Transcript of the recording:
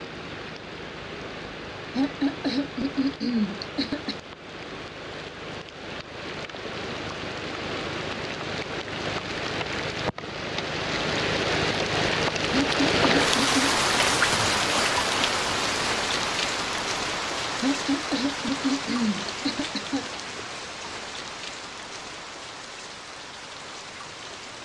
(no speech)